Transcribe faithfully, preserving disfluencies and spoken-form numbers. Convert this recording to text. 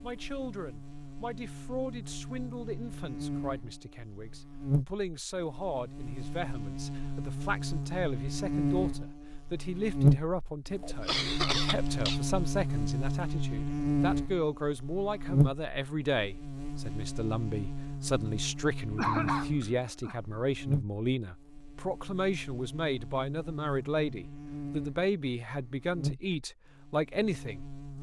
"My children! My defrauded, swindled infants!" cried Mister Kenwigs, pulling so hard in his vehemence at the flaxen tail of his second daughter that he lifted her up on tiptoe and kept her for some seconds in that attitude. "That girl grows more like her mother every day," said Mister Lumby, suddenly stricken with an enthusiastic admiration of Morlena. Proclamation was made by another married lady that the baby had begun to eat like anything